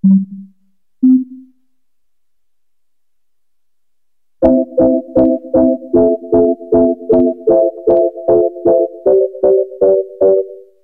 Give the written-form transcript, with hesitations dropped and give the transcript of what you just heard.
(no speech)